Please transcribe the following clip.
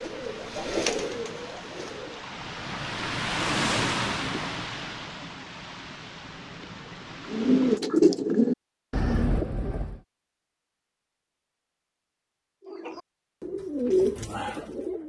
(no speech)